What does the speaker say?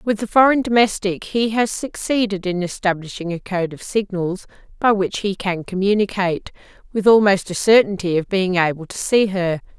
With the foreign domestic, he has succeeded in establishing a code of signals by which he can communicate, with almost a certainty of being able to see her.